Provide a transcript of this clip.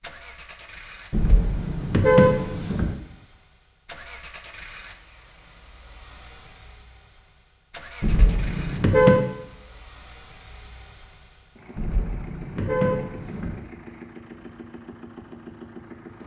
(no speech)